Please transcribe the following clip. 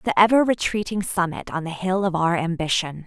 the ever-retreating summit on the hill of our ambition.